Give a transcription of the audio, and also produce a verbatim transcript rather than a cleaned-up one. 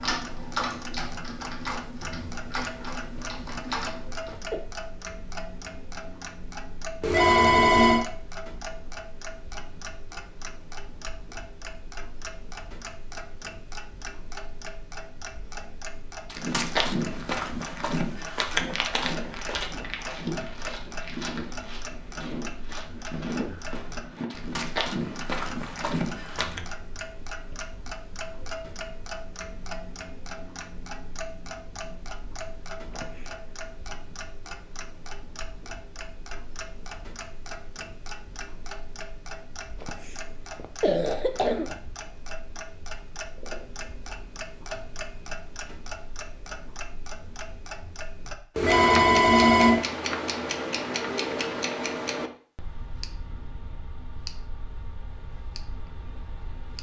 (no speech)